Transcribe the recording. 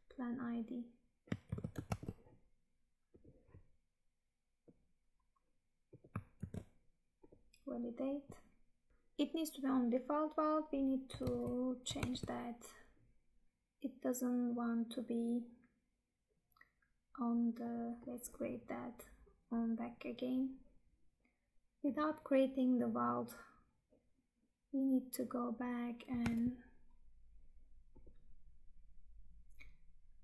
plan ID. Validate. It needs to be on default vault. We need to change that. It doesn't want to be on the, let's create that on back again. Without creating the vault, we need to go back and